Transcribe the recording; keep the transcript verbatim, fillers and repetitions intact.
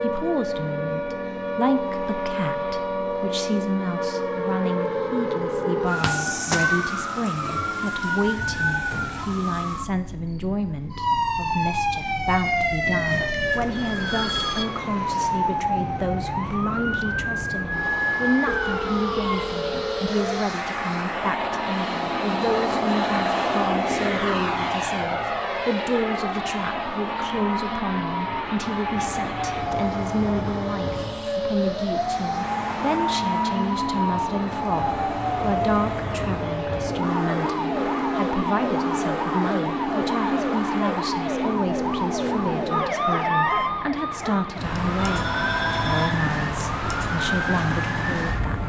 He paused a moment, like a cat which sees a mouse running heedlessly by, ready to spring, yet waiting for the feline sense of enjoyment, of mischief about to be done. When he has thus unconsciously betrayed those who blindly trust in him, when nothing can be gained from him, and he is ready to come back to evil, with those whom he has gone so bravely to save, the doors of the trap will close upon him, and he will be set to end his noble life upon the guillotine. Then she had changed her muslin frock for a dark travelling costume and mantle, had provided herself with money, which her husband's lavishness always placed fully at her disposal, and had started on her way. All nice, as Chauvelin would call that